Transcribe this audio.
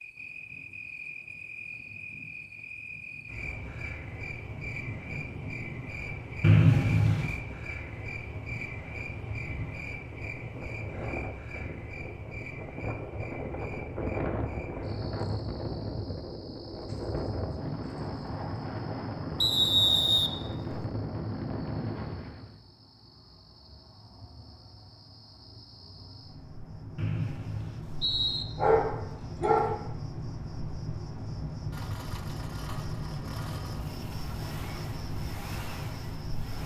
(no speech)